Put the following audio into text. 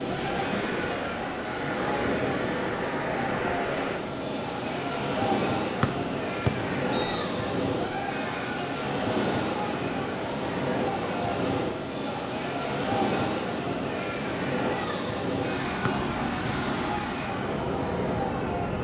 (no speech)